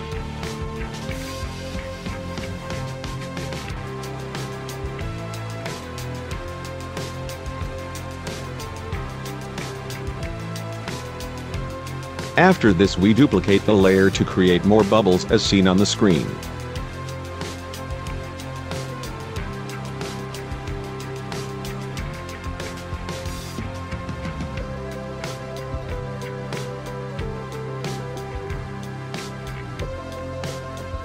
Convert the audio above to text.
After this, we duplicate the layer to create more bubbles as seen on the screen.